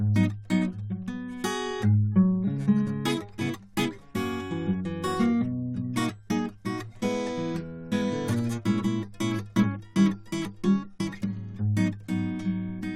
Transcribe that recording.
(no speech)